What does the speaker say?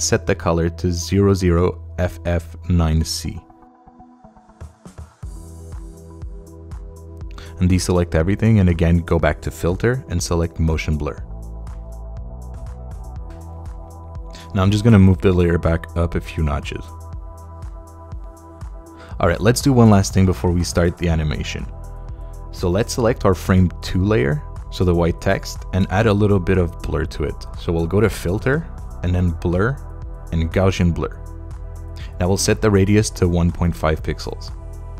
set the color to 00FF9C. And deselect everything, and again go back to filter and select motion blur. Now I'm just going to move the layer back up a few notches. Alright, let's do one last thing before we start the animation. So let's select our frame 2 layer, so the white text, and add a little bit of blur to it. So we'll go to filter and then blur and Gaussian blur. Now we'll set the radius to 1.5 pixels.